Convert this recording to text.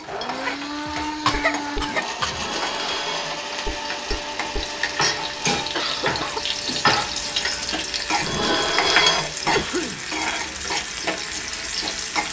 (no speech)